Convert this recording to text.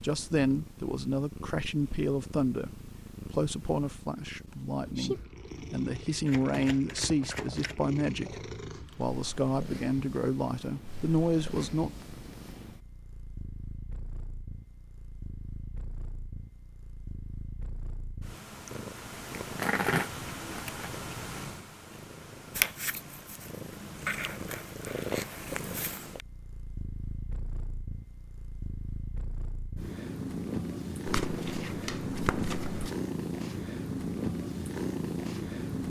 Just then there was another crashing peal of thunder, close upon a flash of lightning, and the hissing rain ceased as if by magic, while the sky began to grow lighter. The noise was not